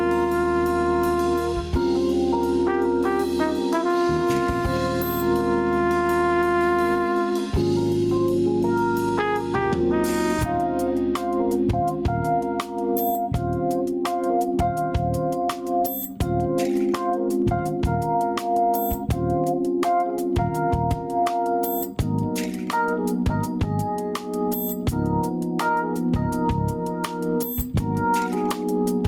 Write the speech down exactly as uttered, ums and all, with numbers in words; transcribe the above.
(no speech)